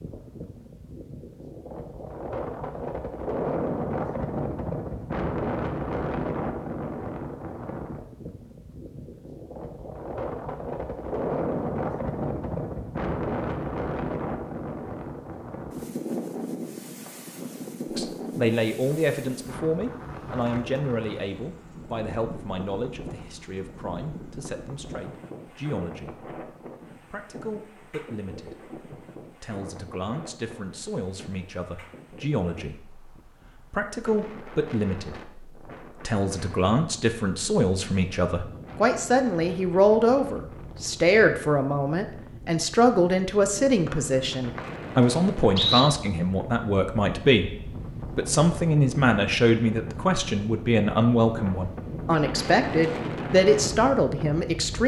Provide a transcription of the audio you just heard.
They lay all the evidence before me, and I am generally able, by the help of my knowledge of the history of crime, to set them straight. Geology. Practical, but limited. Tells at a glance different soils from each other. Geology. Practical, but limited. Tells at a glance different soils from each other. Quite suddenly he rolled over, stared for a moment, and struggled into a sitting position. I was on the point of asking him what that work might be, but something in his manner showed me that the question would be an unwelcome one. Unexpected, that it startled him extremely.